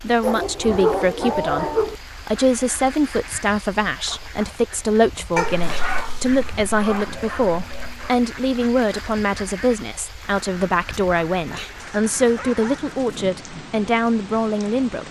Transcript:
They're much too big for a Cupidon. I chose a 7-foot staff of ash and fixed a loach fork in it, to look as I had looked before, and leaving word upon matters of business, out of the back door I went, and so through the little orchard, and down the brawling Lynbrook,